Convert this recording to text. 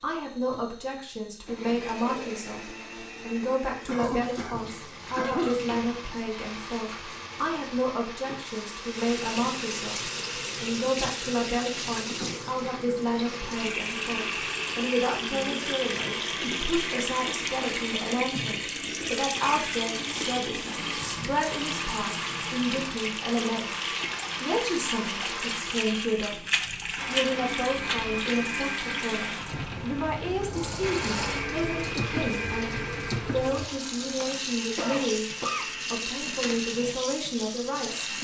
I have no objections to be made a marquis of, and go back to La Belle France out of this land of plague and fog. I have no objections to be made a marquis of, and go back to La Belle France out of this land of plague and fog. And without further ceremony, he pushed aside a skeleton and entered. But that outraged servitor sprang in his path, indignant and amazed. "Regicide!" exclaimed Theodore, yielding up both hands in affected horror. "Do my ears deceive me? Take him to the king, and, though his humiliation with Louis, obtain for me the restoration of your rights."